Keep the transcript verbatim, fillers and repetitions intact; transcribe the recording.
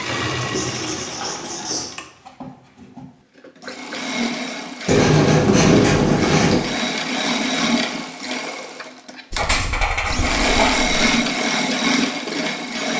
(no speech)